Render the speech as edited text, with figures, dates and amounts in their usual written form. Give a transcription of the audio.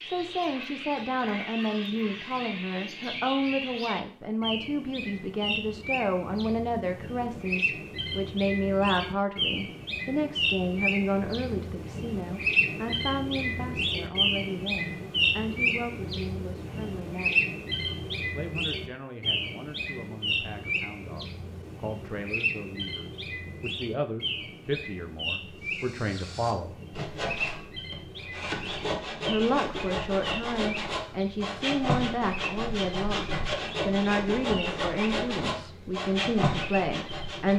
So saying, she sat down on Emma's knee, calling her own little wife, and my two beauties began to bestow on one another caresses, which made me laugh heartily. The next day, having gone early to the casino, I found the ambassador already there, and he welcomed me in the most friendly manner. Slave hunters generally had one or two among the pack of hound dogs, called trailers or leaders, which the others, 50 or more, were trained to follow. Her luck for a short time, and she soon won back all we had lost. But in our greediness or imprudence, we continued to play, and